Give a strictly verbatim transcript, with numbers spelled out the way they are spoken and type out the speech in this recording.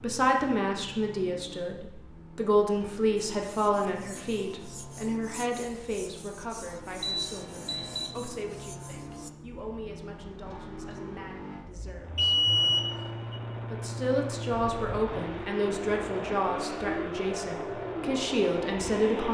Beside the mast Medea stood. The golden fleece had fallen at her feet, and her head and face were covered by her silver hair. Oh, say what you think. You owe me as much indulgence as a madman deserves. But still its jaws were open, and those dreadful jaws threatened Jason, took his shield and set it upon